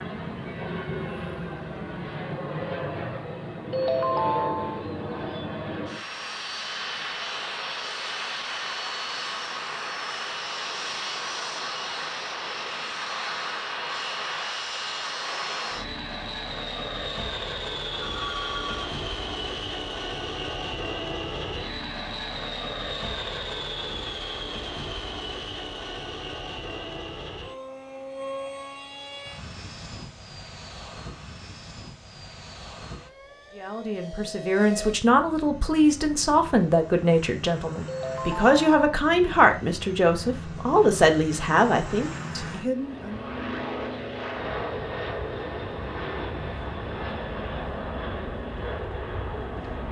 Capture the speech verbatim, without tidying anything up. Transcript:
And perseverance which not a little pleased and softened that good-natured gentleman. Because you have a kind heart, Mister Joseph. All the Sedleys have, I think. Hidden.